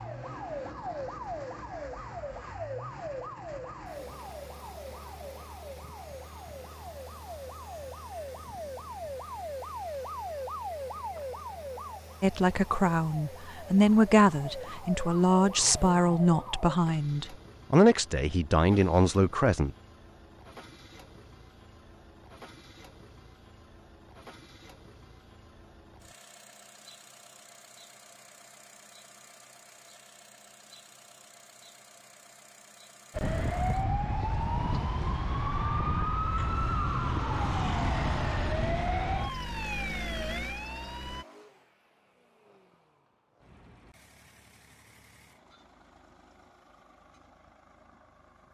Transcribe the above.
It like a crown, and then were gathered into a large spiral knot behind. On the next day he dined in Onslow Crescent.